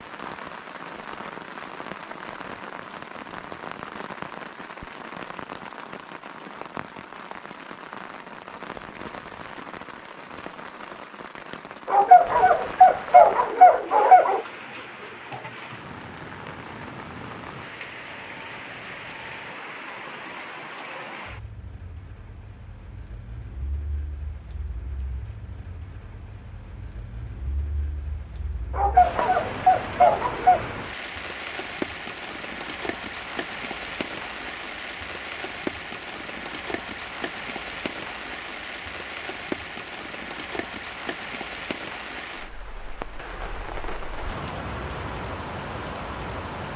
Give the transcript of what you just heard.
(no speech)